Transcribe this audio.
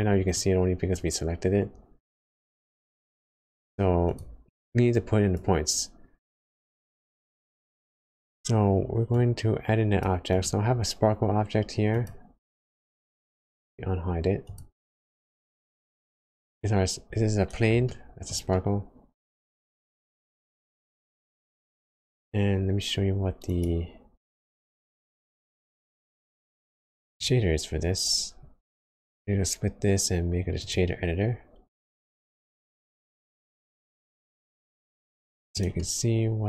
Right now you can see it only because we selected it. So we need to put in the points. So we're going to add in an object. So I have a sparkle object here. We unhide it. This is a plane. That's a sparkle. And let me show you what the shader is for this. We're going to split this and make it a shader editor. So you can see what